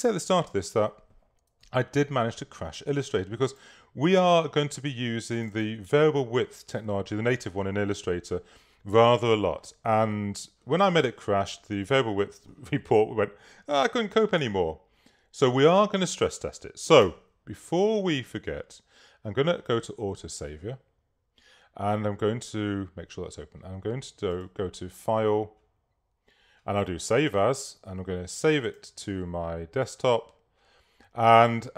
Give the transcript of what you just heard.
say at the start of this that I did manage to crash Illustrator, because we are going to be using the variable width technology, the native one in Illustrator, rather a lot. And when I made it crash, the variable width report went, I couldn't cope anymore. So we are going to stress test it. So before we forget, I'm going to go to Autosavior, and I'm going to make sure that's open. I'm going to go to File, and I'll do Save As, and I'm going to save it to my desktop. And